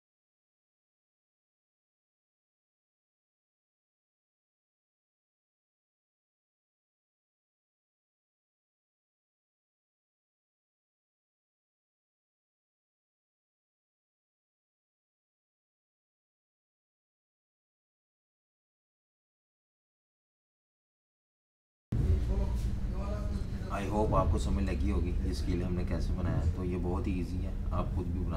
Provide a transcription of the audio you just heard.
I hope आपको समझ लगी होगी इसके लिए हमने कैसे बनाया। तो ये बहुत ही ईजी है, आप खुद भी बना